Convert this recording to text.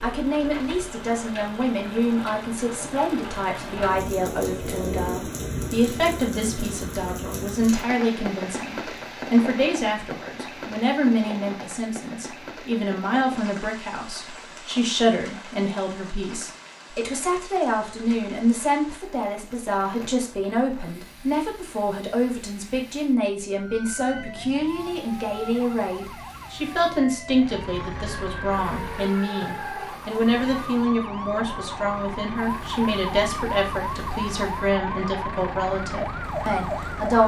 I could name at least a dozen young women whom I consider splendid types of the ideal Overton girl. The effect of this piece of doggerel was entirely convincing, and for days afterwards, whenever Minnie met the Simpsons, even a mile from the brick house, she shuddered and held her peace. It was Saturday afternoon, and the Semper Fidelis Bazaar had just been opened. Never before had Overton's big gymnasium been so peculiarly and gaily arrayed. She felt instinctively that this was wrong and mean, and whenever the feeling of remorse was strong within her, she made a desperate effort to please her grim and difficult relative. When a